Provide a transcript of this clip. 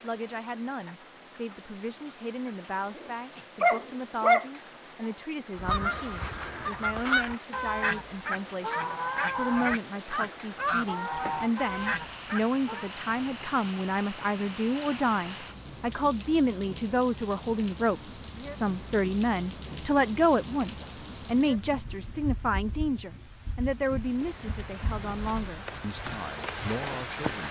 Luggage I had none, save the provisions hidden in the ballast bags, the books of mythology, and the treatises on the machines, with my own manuscript diaries and translations. For the moment my pulse ceased beating, and then, knowing that the time had come when I must either do or die, I called vehemently to those who were holding the ropes, some 30 men, to let go at once, and made gestures signifying danger, and that there would be mischief if they held on longer. Nor our children